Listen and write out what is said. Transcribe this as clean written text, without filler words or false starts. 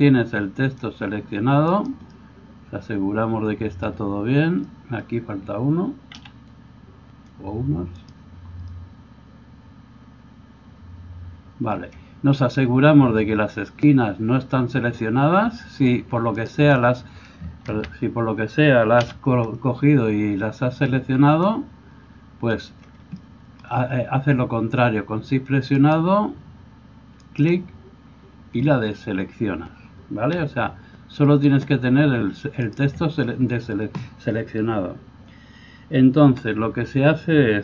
Tienes el texto seleccionado, aseguramos de que está todo bien. Aquí falta uno o unos. Vale, nos aseguramos de que las esquinas no están seleccionadas. Si por lo que sea las has cogido y las has seleccionado, pues hace lo contrario, con Shift presionado, clic y la deseleccionas, ¿vale? O sea, solo tienes que tener el texto seleccionado. Entonces lo que se hace es